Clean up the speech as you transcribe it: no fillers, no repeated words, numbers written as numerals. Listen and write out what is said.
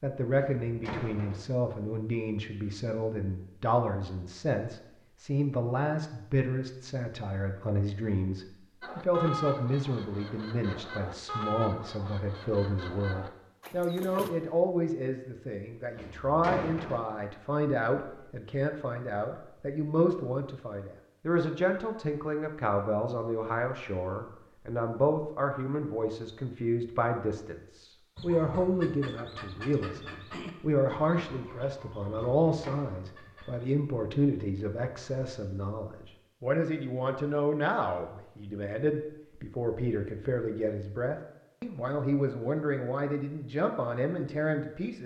that the reckoning between himself and Undine should be settled in dollars and cents seemed the last bitterest satire on his dreams. He felt himself miserably diminished by the smallness of what had filled his world. Now, you know, it always is the thing that you try and try to find out and can't find out that you most want to find out. There is a gentle tinkling of cowbells on the Ohio shore, and on both are human voices confused by distance. We are wholly given up to realism. We are harshly pressed upon on all sides by the importunities of excess of knowledge. "What is it you want to know now?" he demanded, before Peter could fairly get his breath. While he was wondering why they didn't jump on him and tear him to pieces,